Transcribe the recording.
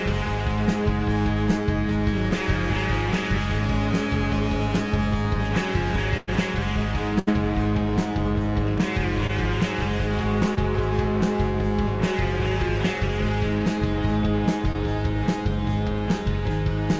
(no speech)